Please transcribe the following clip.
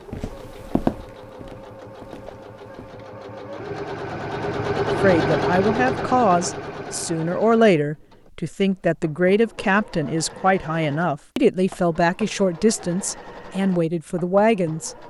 Afraid that I will have cause, sooner or later, to think that the grade of captain is quite high enough, immediately fell back a short distance and waited for the wagons.